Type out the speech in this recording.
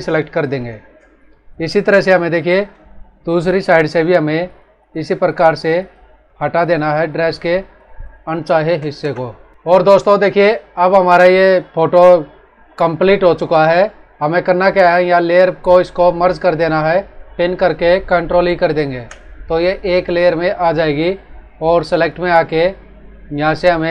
Select कर देंगे। इसी तरह से हमें देखिए दूसरी साइड से भी हमें इसी प्रकार से हटा देना है ड्रेस के अनचाहे हिस्से को। और दोस्तों देखिए अब हमारा ये फ़ोटो कंप्लीट हो चुका है। हमें करना क्या है, यहाँ लेयर को इसको मर्ज कर देना है, पिन करके कंट्रोल ही कर देंगे तो ये एक लेयर में आ जाएगी। और सेलेक्ट में आके यहाँ से हमें